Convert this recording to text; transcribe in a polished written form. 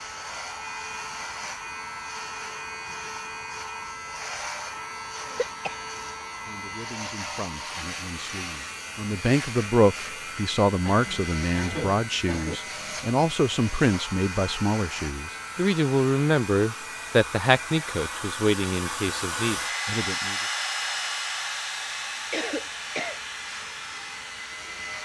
In front on one sleeve. On the bank of the brook, he saw the marks of the man's broad shoes, and also some prints made by smaller shoes. The reader will remember that the hackney coach was waiting in case of need. Evidently.